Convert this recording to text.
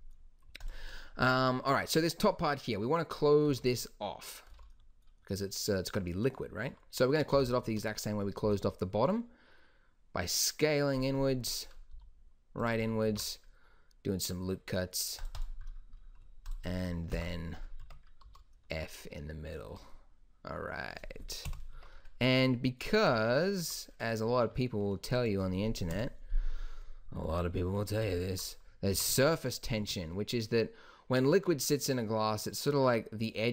All right, so this top part here, we want to close this off because it's got to be liquid, right? So we're going to close it off the exact same way we closed off the bottom by scaling inwards, right inwards, doing some loop cuts, and then F in the middle. All right. And because, as a lot of people will tell you on the internet, a lot of people will tell you this, there's surface tension, which is that when liquid sits in a glass, it's sort of like the edge